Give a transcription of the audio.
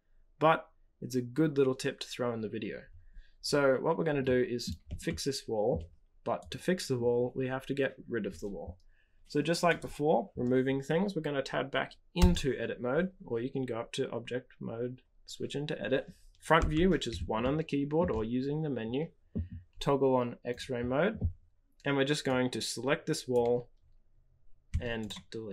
but it's a good little tip to throw in the video. So what we're going to do is fix this wall, but to fix the wall, we have to get rid of the wall. So just like before, removing things, we're going to tab back into edit mode, or you can go up to object mode, switch into edit, front view, which is 1 on the keyboard or using the menu, toggle on X-ray mode, and we're just going to select this wall and delete.